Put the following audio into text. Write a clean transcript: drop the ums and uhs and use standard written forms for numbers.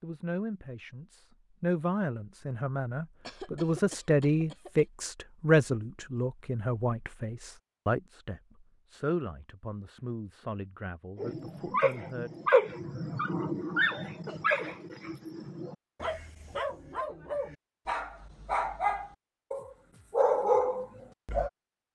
There was no impatience, no violence in her manner, but there was a steady, fixed, resolute look in her white face. Light step, so light upon the smooth, solid gravel that the footman heard.